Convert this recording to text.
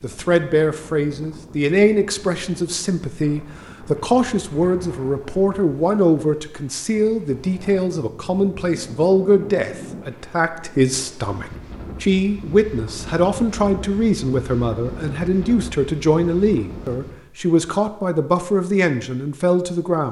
The threadbare phrases, the inane expressions of sympathy, the cautious words of a reporter won over to conceal the details of a commonplace vulgar death attacked his stomach. She, witness, had often tried to reason with her mother and had induced her to join a league. She was caught by the buffer of the engine and fell to the ground.